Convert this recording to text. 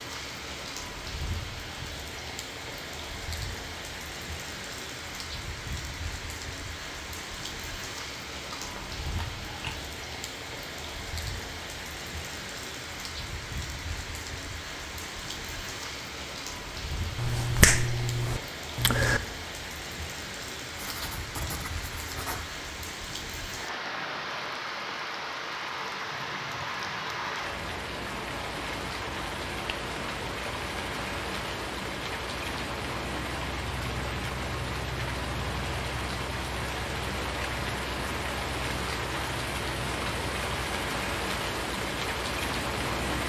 (no speech)